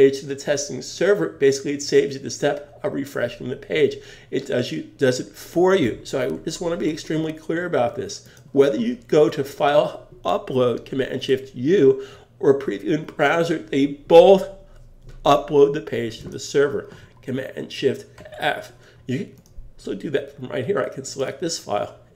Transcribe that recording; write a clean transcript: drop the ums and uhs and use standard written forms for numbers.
to the testing server, basically it saves you the step of refreshing the page. It does it for you. So I just want to be extremely clear about this. Whether you go to File Upload, Command-Shift-U, or Preview in Browser, they both upload the page to the server, Command-Shift-F. You can also do that from right here. I can select this file